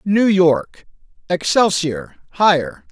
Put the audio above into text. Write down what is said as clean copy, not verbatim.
New York. Excelsior, higher.